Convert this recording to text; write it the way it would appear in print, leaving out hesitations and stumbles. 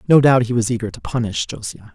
No doubt he was eager to punish Josiah.